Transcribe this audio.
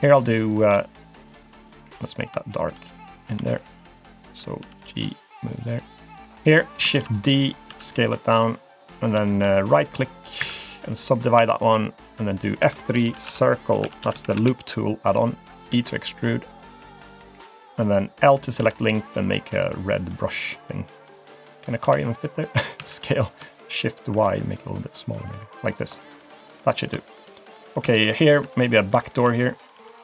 Here I'll do, let's make that dark in there. So G, move there. Here, Shift D, scale it down, and then right click and subdivide that one, and then do F3 circle, that's the loop tool add-on, E to extrude, and then L to select length and make a red brush thing. Can a car even fit there? Scale, Shift Y, make it a little bit smaller maybe, like this. That should do. Okay, here, maybe a back door here.